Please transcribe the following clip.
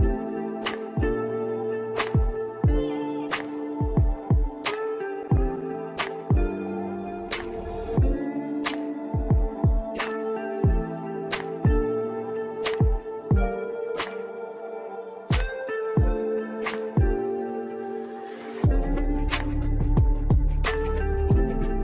(no speech)